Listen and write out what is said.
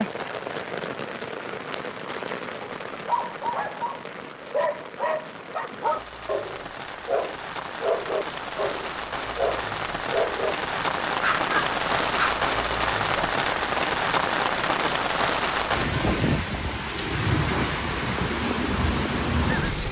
(no speech)